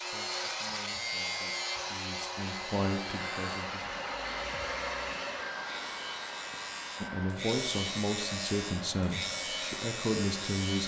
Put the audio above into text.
Something that makes me quiet because of this and a voice of most sincere concern. She echoed Mr. Lewis'